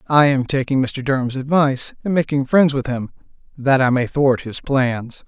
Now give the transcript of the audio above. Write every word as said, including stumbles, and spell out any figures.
I am taking Mister Durham's advice and making friends with him, that I may thwart his plans.